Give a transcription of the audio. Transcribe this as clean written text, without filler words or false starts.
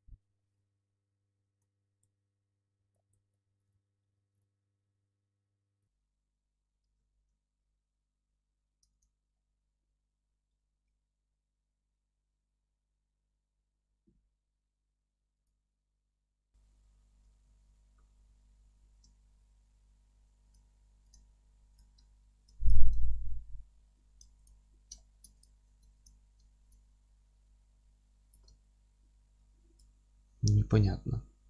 Непонятно.